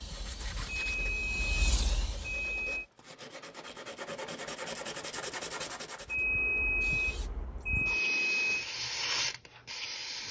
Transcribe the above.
(no speech)